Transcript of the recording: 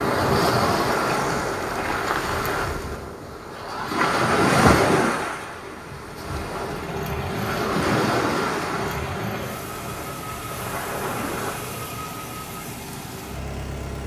(no speech)